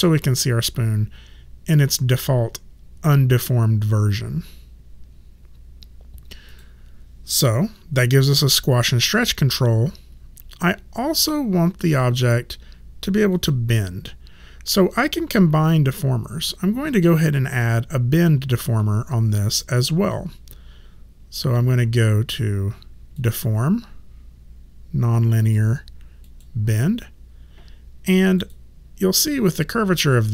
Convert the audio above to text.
so we can see our spoon in its default undeformed version. So that gives us a squash and stretch control. I also want the object to be able to bend. So I can combine deformers. I'm going to go ahead and add a bend deformer on this as well. So I'm going to go to Deform, Nonlinear, Bend, and you'll see with the curvature of